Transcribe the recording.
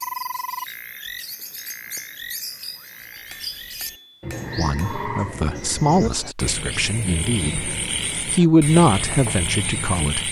One of the smallest description, indeed. He would not have ventured to call it